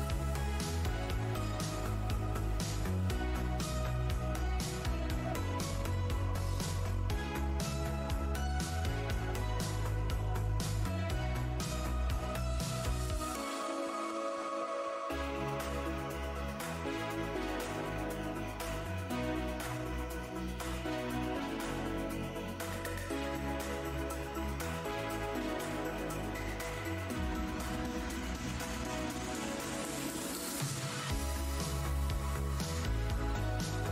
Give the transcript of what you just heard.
(no speech)